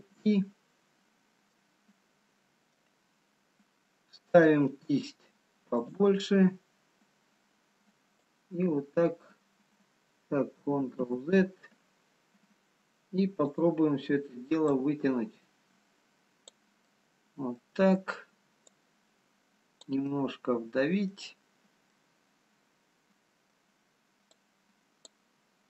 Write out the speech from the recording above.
и ставим кисть побольше. И вот так, Ctrl-Z. И попробуем все это дело вытянуть. Вот так. Немножко вдавить.